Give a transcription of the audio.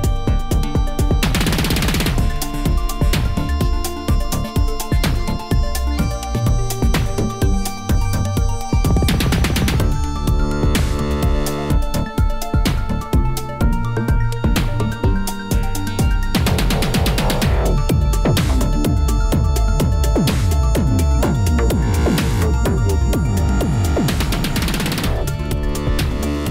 (no speech)